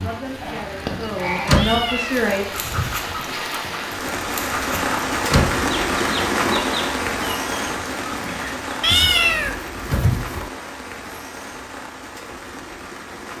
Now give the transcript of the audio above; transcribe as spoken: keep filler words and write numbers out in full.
Milk the cereal.